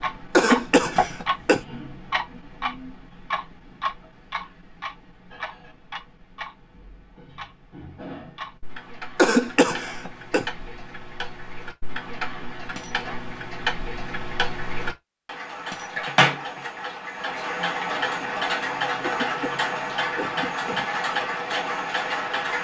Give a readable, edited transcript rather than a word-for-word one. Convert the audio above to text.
(no speech)